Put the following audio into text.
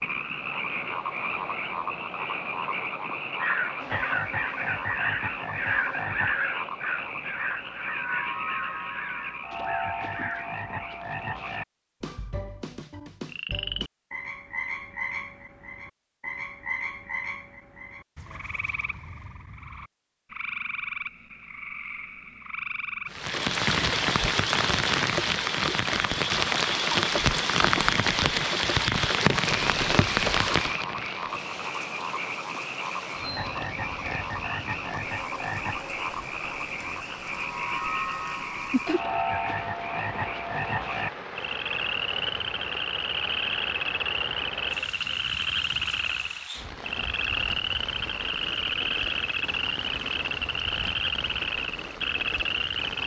(no speech)